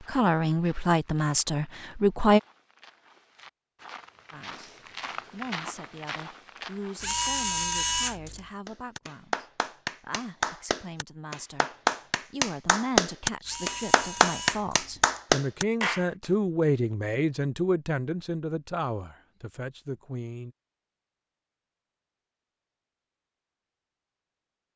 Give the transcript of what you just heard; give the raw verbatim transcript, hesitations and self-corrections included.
"Colouring," replied the master, "requires "Then," said the other, "rules of ceremony require to have a background." "Ah!" exclaimed the master, "you are the man to catch the drift of my thought." Then the King sent two waiting maids and two attendants into the tower to fetch the Queen.